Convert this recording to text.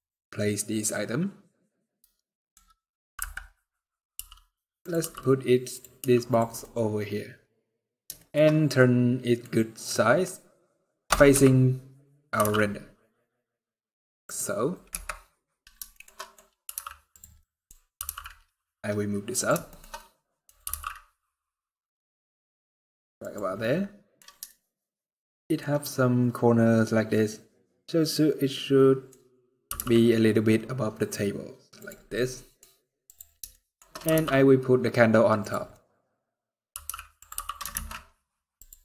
place this item. Let's put this box over here and turn it good size facing our render. So I will move this up right about there. It has some corners like this, so it should be a little bit above the table like this. And I will put the candle on top.